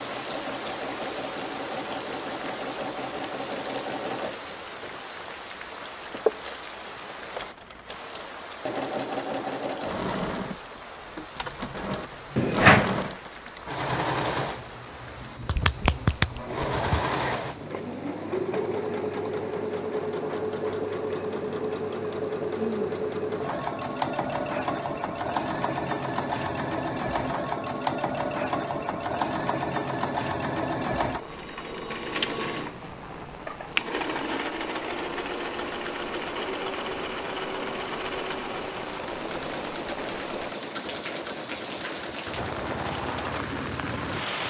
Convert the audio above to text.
(no speech)